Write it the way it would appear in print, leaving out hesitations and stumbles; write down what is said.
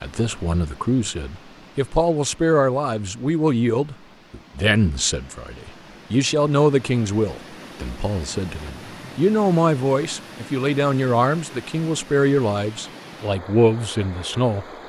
At this, one of the crew said, "If Paul will spare our lives, we will yield." "Then," said Friday, "you shall know the king's will." Then Paul said to them, "You know my voice. If you lay down your arms, the king will spare your lives." Like wolves in the snow,